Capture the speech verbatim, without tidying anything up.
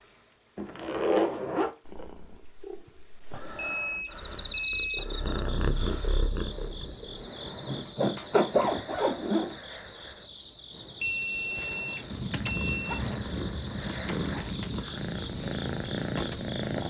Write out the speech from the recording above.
(no speech)